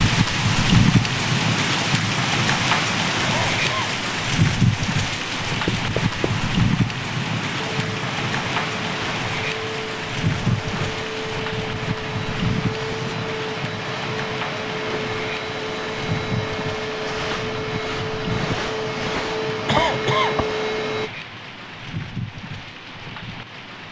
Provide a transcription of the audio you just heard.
(no speech)